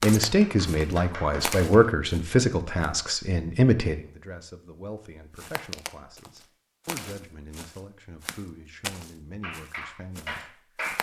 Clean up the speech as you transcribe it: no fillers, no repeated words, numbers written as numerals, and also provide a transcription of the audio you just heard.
A mistake is made likewise by workers in physical tasks in imitating the dress of the wealthy and professional classes. Poor judgment in the selection of food is shown in many workers' families.